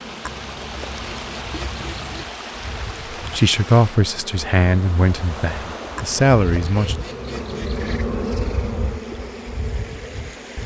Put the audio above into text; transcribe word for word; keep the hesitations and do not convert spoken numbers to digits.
She shook off her sister's hand and went into bed. The salary is much